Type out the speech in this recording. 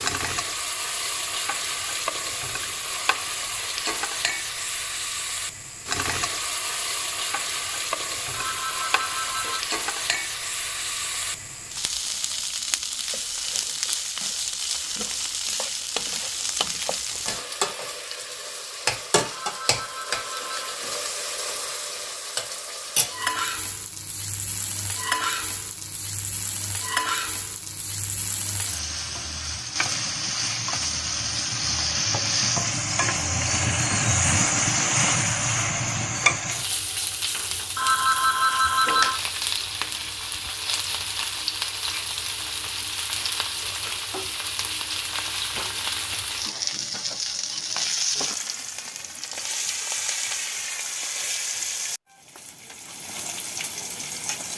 (no speech)